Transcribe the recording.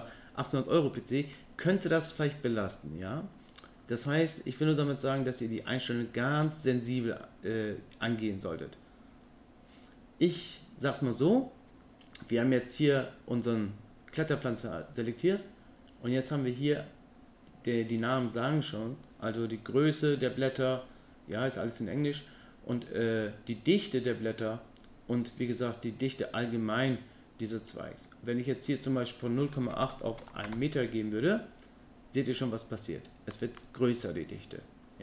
800€ PC, könnte das vielleicht belasten, ja. Das heißt, ich will nur damit sagen, dass ihr die Einstellungen ganz sensibel angehen solltet. Ich sag's mal so, wir haben jetzt hier unseren Kletterpflanzer selektiert und jetzt haben wir hier, die Namen sagen schon, also die Größe der Blätter, ja, ist alles in Englisch, und die Dichte der Blätter und wie gesagt die Dichte allgemein dieser Zweigs. Wenn ich jetzt hier zum Beispiel von 0,8 auf 1 Meter gehen würde, seht ihr schon, was passiert. Es wird größer, die Dichte.